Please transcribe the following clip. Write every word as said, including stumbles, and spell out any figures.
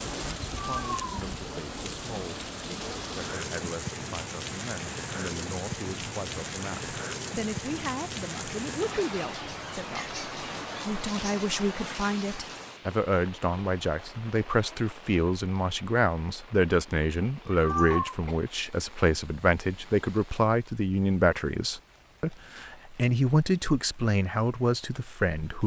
Farmers subjugate the small people that they had less than five thousand men, and in the north it was wiped off the map. Then if we had the map, then it would be real, said Rob. Oh, don't I wish we could find it. Ever urged on by Jackson, they pressed through fields and marshy grounds, their destination a low ridge from which, as a place of advantage, they could reply to the Union batteries. And he wanted to explain how it was to the friend who